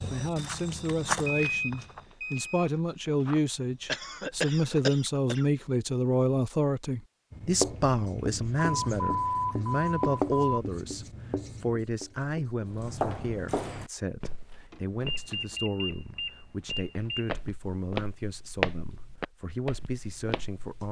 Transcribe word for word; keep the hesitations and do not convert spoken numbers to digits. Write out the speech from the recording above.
They had, since the restoration, in spite of much ill usage, submitted themselves meekly to the royal authority. This bow is a man's matter, and mine above all others, for it is I who am master here, it said. They went to the storeroom, which they entered before Melanthius saw them, for he was busy searching for